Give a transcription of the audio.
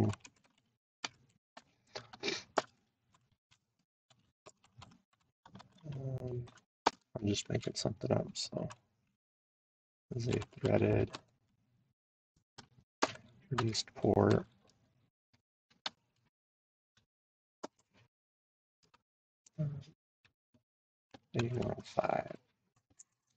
I'm just making something up, so is a threaded reduced port. A105.